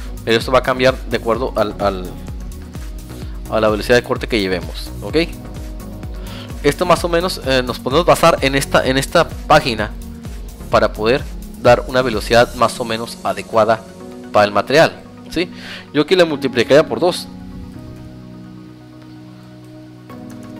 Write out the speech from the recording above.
pero esto va a cambiar de acuerdo a la velocidad de corte que llevemos, ¿ok? Esto más o menos nos podemos basar en esta página para poder dar una velocidad más o menos adecuada para el material, ¿sí? Yo aquí le multiplicaría por 2.